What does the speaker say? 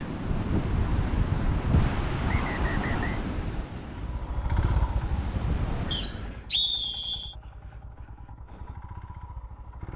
(no speech)